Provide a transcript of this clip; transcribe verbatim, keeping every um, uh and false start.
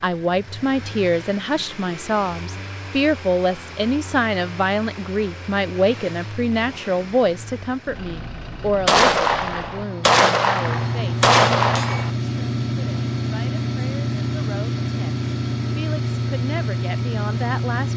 I wiped my tears and hushed my sobs, fearful lest any sign of violent grief might waken a preternatural voice to comfort me, or elicit from the gloom some higher face to enlighten me. But in spite of prayers and heroic attempts, Felix could never get beyond that last